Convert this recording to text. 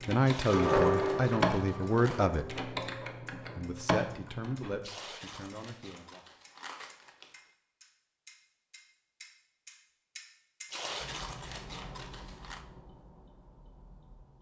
Then I tell you, boy, I don't believe a word of it." And with set, determined lips, she turned on her heel and walked.